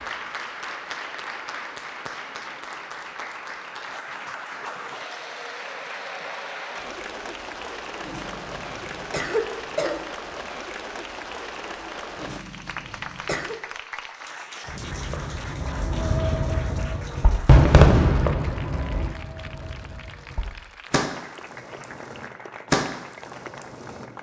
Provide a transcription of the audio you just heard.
(no speech)